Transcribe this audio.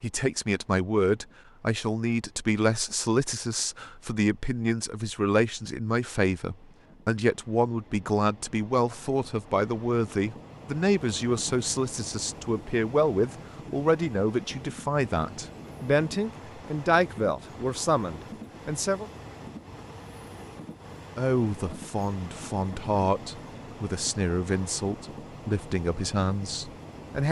He takes me at my word. I shall need to be less solicitous for the opinions of his relations in my favour, and yet one would be glad to be well thought of by the worthy. The neighbours you are so solicitous to appear well with already know that you defy that. Bentinck and Dykvelt were summoned, and several... Oh, the fond, fond heart, with a sneer of insult, lifting up his hands.